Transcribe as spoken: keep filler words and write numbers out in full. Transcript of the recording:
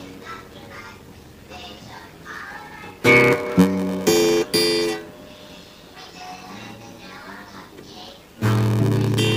(no speech)